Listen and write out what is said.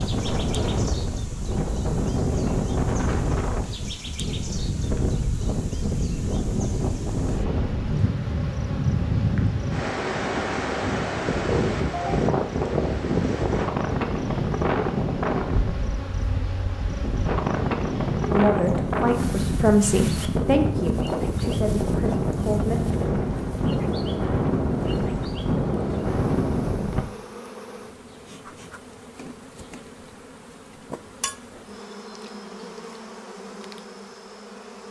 Robert, fight for supremacy. Thank you, she said with crisp coldness.